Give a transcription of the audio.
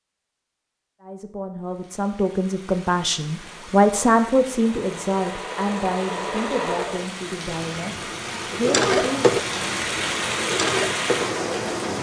Eyes upon her with some tokens of compassion, while Sanford seemed to exult, and by repeated walking through the baronet,